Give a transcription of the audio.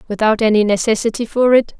without any necessity for it.